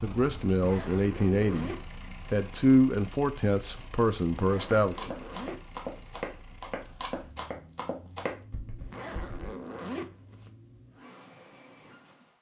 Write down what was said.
The grist mills in 1880 had 2 4/10 person per establishment.